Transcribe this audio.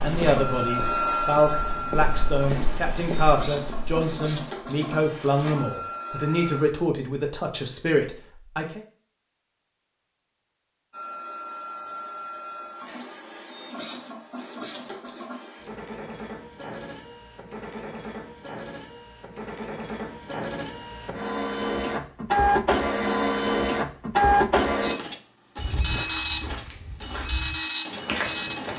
and the other bodies, Balk, Blackstone, Captain Carter, Johnson, Miko flung them all. But Anita retorted with a touch of spirit, I can't.